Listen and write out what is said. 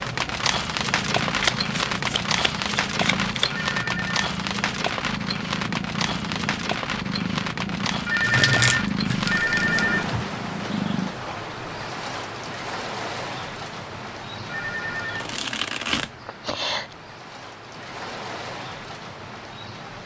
(no speech)